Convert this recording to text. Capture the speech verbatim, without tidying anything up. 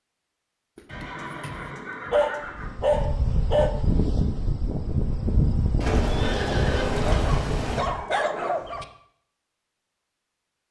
(no speech)